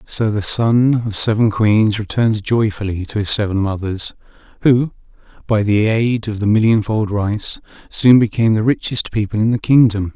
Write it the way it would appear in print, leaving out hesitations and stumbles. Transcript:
So the son of 7 queens returns joyfully to his 7 mothers, who, by the aid of the millionfold rice, soon became the richest people in the kingdom.